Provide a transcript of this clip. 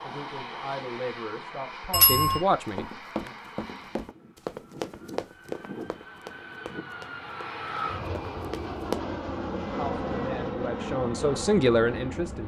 A group of idle laborers stopped talking to watch me. The man who had shown so singular an interest in